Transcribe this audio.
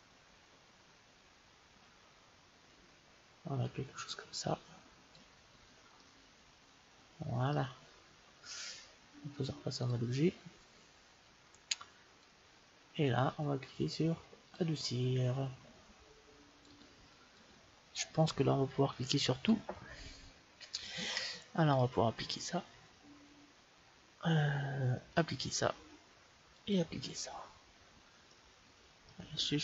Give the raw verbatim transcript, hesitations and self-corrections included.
Voilà, quelque chose comme ça. Voilà. On peut se repasser en mode objet. Et là, on va cliquer sur adoucir. Je pense que là, on va pouvoir cliquer sur tout. Alors, on va pouvoir appliquer ça. Euh, appliquer ça. Et appliquer ça.